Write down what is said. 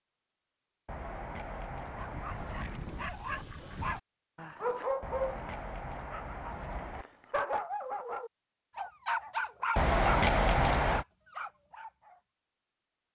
(no speech)